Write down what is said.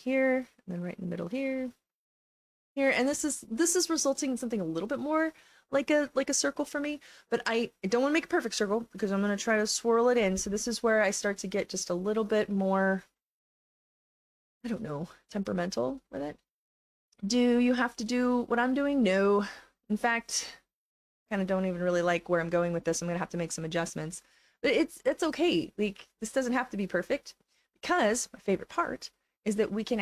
here, and then right in the middle here, and this is resulting in something a little bit more like a circle for me, but I don't want to make a perfect circle because I'm going to try to swirl it in. So this is where I start to get just a little bit more, I don't know, temperamental with it. Do you have to do what I'm doing? No. In fact, kind of don't even really like where I'm going with this. I'm going to have to make some adjustments, but it's okay. Like, this doesn't have to be perfect, because my favorite part is that we can